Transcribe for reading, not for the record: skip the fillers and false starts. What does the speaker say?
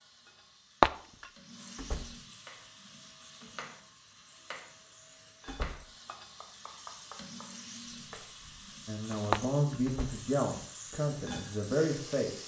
And our bonds begin to gel. Confidence is a very fake.